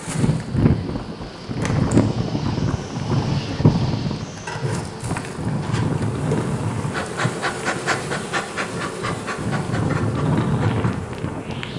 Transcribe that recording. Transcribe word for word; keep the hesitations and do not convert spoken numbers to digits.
(no speech)